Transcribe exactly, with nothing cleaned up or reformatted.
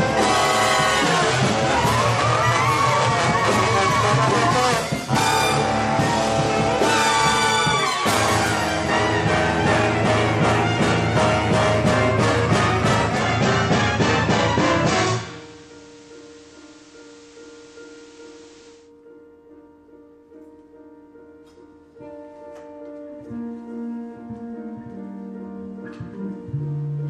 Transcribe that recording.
(no speech)